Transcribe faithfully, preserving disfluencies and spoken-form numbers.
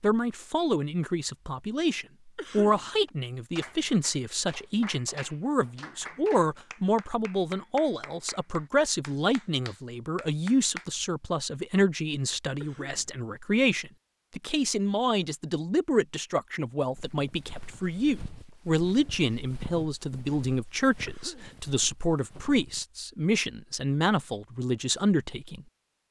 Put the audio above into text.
there might follow an increase of population, or a heightening of the efficiency of such agents as were of use, or, more probable than all else, a progressive lightening of labor, a use of the surplus of energy in study, rest, and recreation. The case in mind is the deliberate destruction of wealth that might be kept for you. Religion impels to the building of churches, to the support of priests, missions, and manifold religious undertaking.